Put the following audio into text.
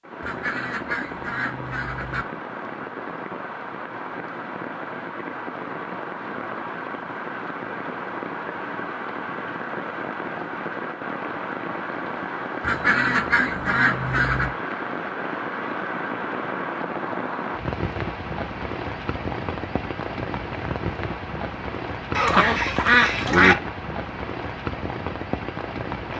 (no speech)